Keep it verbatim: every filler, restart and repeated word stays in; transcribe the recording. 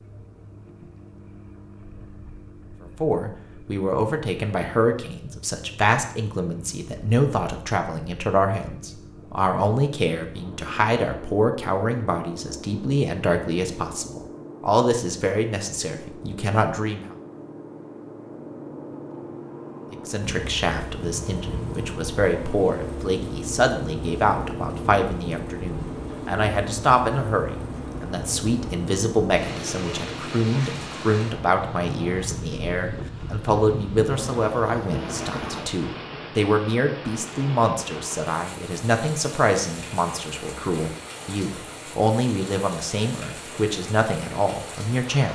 For four, we were overtaken by hurricanes of such vast inclemency that no thought of traveling entered our heads, our only care being to hide our poor cowering bodies as deeply and darkly as possible. All this is very necessary, you cannot dream how. The eccentric shaft of this engine, which was very poor and flaky, suddenly gave out about five in the afternoon, and I had to stop in a hurry, and that sweet invisible mechanism which had crooned and crooned about my ears in the air and followed me whithersoever I went stopped too. They were mere beastly monsters, said I. It is nothing surprising if monsters were cruel. You, only we live on the same earth, which is nothing at all, a mere chance.